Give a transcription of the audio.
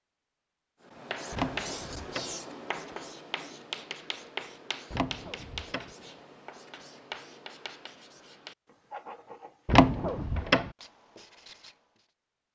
(no speech)